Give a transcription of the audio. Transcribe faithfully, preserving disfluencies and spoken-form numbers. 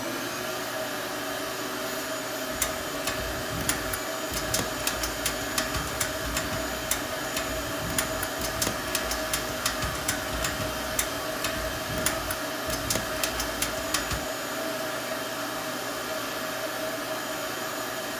(no speech)